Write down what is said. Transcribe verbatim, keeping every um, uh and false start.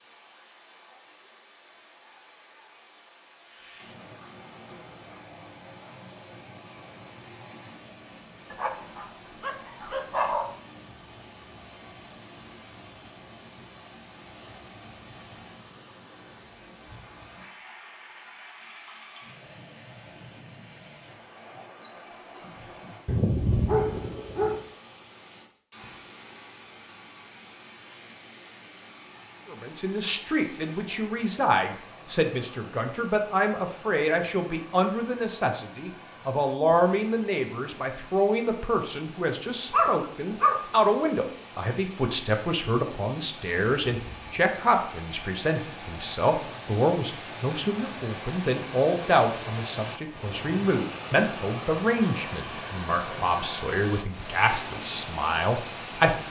In the street in which you reside, said Mister Gunter, but I'm afraid I shall be under the necessity of alarming the neighbors by throwing the person who has just spoken out of window. A heavy footstep was heard upon the stairs, and Jack Hopkins presented himself. The door was no sooner opened than all doubt on the subject was removed. Mental derangement, remarked Bob Sawyer with a ghastly smile. I